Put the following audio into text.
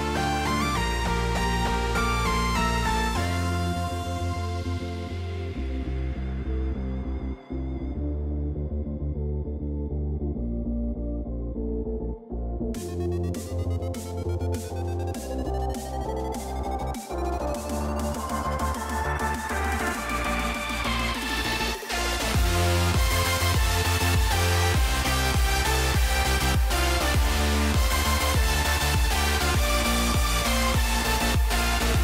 (no speech)